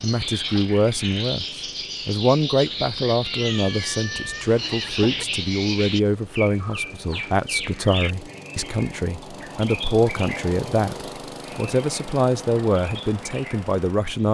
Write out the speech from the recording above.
Matters grew worse and worse, as one great battle after another sent its dreadful fruits to the already overflowing hospital at Scutari, his country, and a poor country at that. Whatever supplies there were had been taken by the Russian